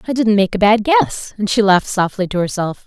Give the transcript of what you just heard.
I didn't make a bad guess, and she laughed softly to herself.